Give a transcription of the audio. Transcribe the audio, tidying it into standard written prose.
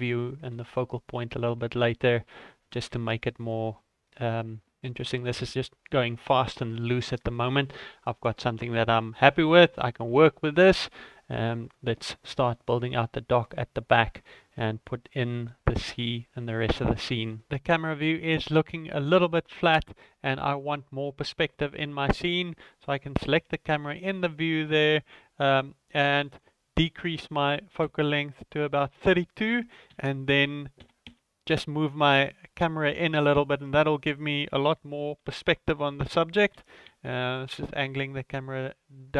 view and the focal point a little bit later, just to make it more interesting. This is just going fast and loose at the moment. I've got something that I'm happy with. I can work with this. Let's start building out the dock at the back and put in the sea and the rest of the scene. The camera view is looking a little bit flat, and I want more perspective in my scene, so I can select the camera in the view there and decrease my focal length to about 32, and then just move my camera in a little bit, and that'll give me a lot more perspective on the subject. This is angling the camera down